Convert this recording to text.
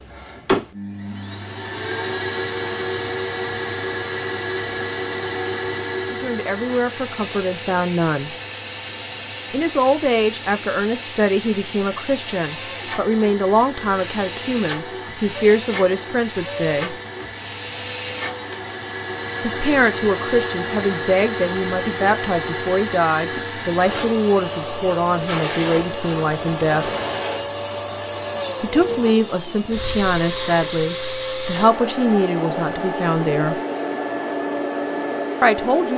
He turned everywhere for comfort and found none. In his old age, after earnest study, he became a Christian, but remained a long time a catechumen through fears of what his friends would say. His parents, who were Christians, having begged that he might be baptized before he died, the life-giving waters were poured on him as he lay between life and death. He took leave of Simplicianus sadly. The help which he needed was not to be found there. I told you